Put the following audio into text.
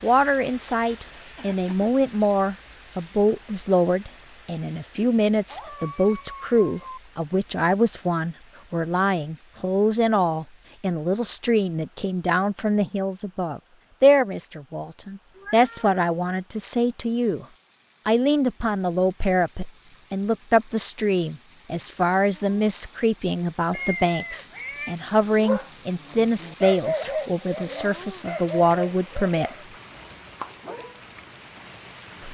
water in sight. In a moment more, a boat was lowered, and in a few minutes the boat's crew, of which I was one, were lying, clothes and all, in a little stream that came down from the hills above. There, Mr. Walton, that's what I wanted to say to you." I leaned upon the low parapet and looked up the stream as far as the mist creeping about the banks and hovering in thinnest veils over the surface of the water would permit.